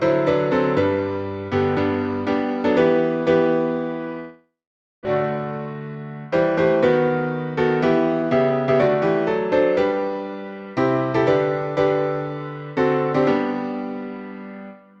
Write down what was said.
(no speech)